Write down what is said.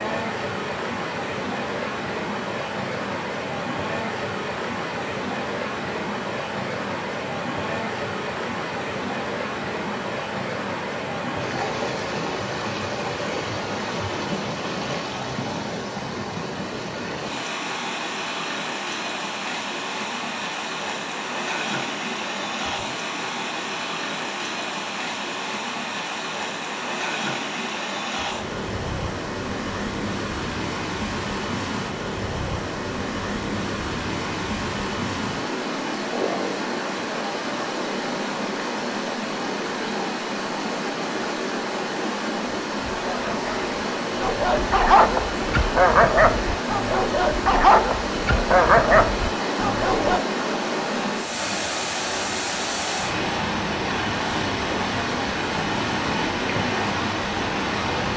(no speech)